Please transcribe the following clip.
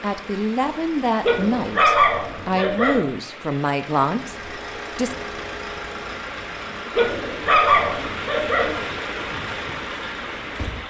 At 11 that night, I rose from my glance,